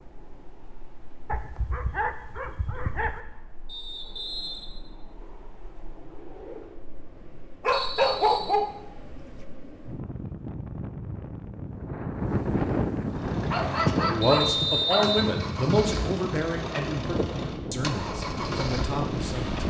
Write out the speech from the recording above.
Was, of all women, the most overbearing and impertinent. Sermons from the top of 17.